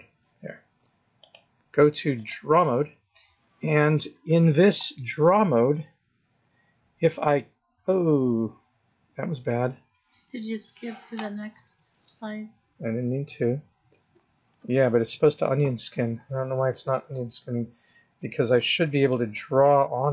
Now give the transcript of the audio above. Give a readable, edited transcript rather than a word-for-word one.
There. Go to draw mode, and in this draw mode, if I that was bad. Did you skip to the next slide? I didn't mean to. Yeah, but it's supposed to onion skin. I don't know why it's not onion skinning, because I should be able to draw on